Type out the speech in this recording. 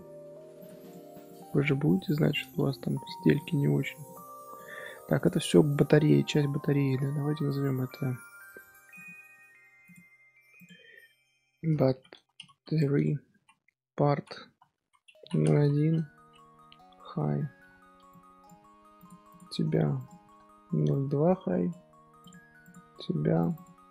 Вы же будете знать, что у вас там стельки не очень. Так, это все батареи, часть батареи. Давайте назовем это battery part 01 high. Тебя 02 high. Тебя